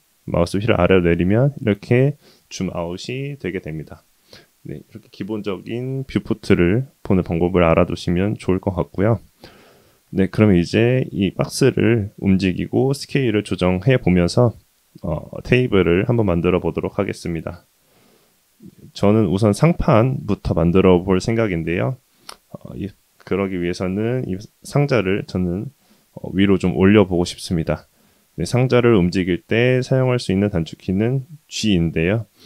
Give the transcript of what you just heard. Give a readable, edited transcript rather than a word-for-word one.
마우스 휠을 아래로 내리면 이렇게 줌아웃이 되게 됩니다. 네, 이렇게 기본적인 뷰포트를 보는 방법을 알아두시면 좋을 것 같고요. 네, 그러면 이제 이 박스를 움직이고 스케일을 조정해 보면서 테이블을 한번 만들어 보도록 하겠습니다. 저는 우선 상판부터 만들어 볼 생각인데요. 그러기 위해서는 이 상자를 저는 위로 좀 올려보고 싶습니다. 네, 상자를 움직일 때 사용할 수 있는 단축키는 G인데요.